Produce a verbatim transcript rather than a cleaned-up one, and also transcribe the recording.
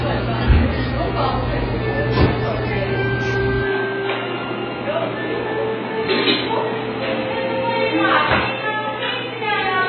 (no speech)